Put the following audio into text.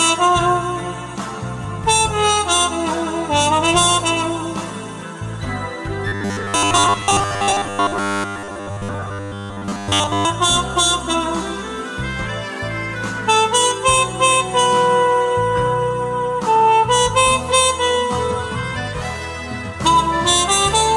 (no speech)